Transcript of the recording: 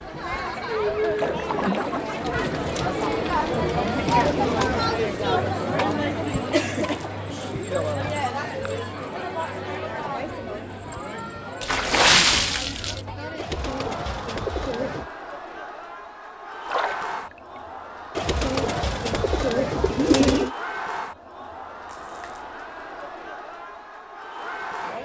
(no speech)